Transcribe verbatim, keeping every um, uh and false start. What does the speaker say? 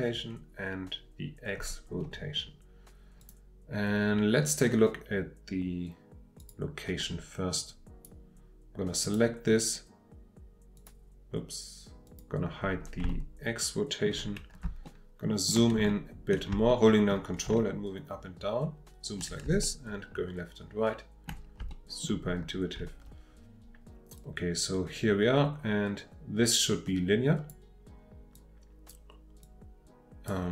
rotation and the X rotation. And let's take a look at the location first. I'm gonna select this. Oops, gonna hide the X rotation. Gonna zoom in a bit more, holding down Control and moving up and down. Zooms like this and going left and right. Super intuitive. Okay, so here we are, and this should be linear. Um,